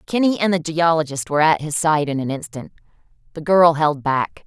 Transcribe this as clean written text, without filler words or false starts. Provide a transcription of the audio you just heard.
Kenny and the geologist were at his side in an instant. The girl held back.